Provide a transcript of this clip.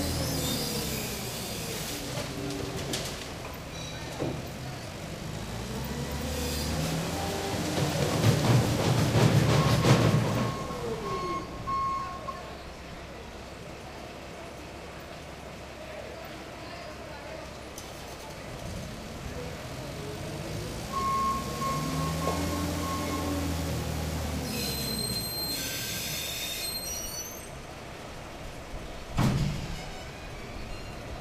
(no speech)